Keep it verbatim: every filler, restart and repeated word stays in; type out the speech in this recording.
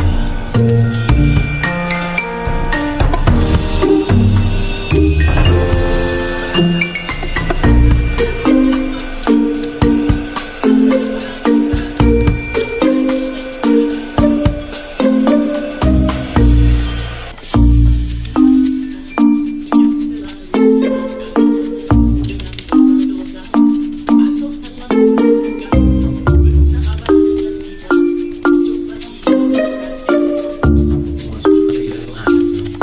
(no speech)